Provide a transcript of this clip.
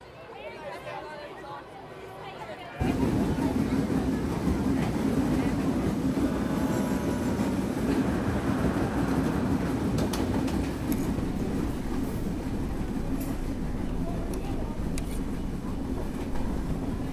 (no speech)